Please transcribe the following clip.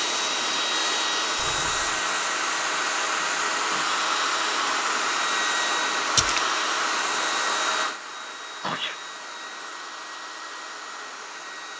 (no speech)